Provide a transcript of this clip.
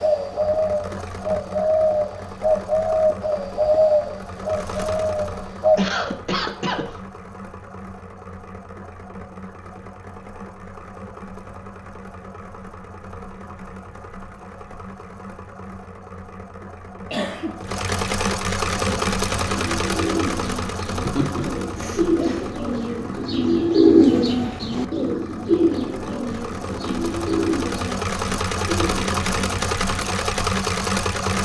(no speech)